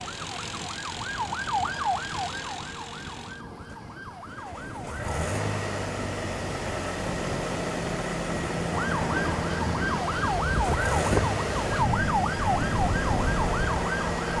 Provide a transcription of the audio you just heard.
(no speech)